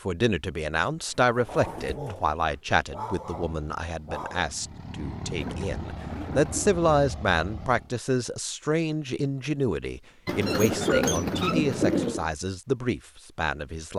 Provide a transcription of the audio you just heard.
for dinner to be announced, I reflected, while I chatted with the woman I had been asked to take in, that civilized man practices a strange ingenuity in wasting on tedious exercises the brief span of his life.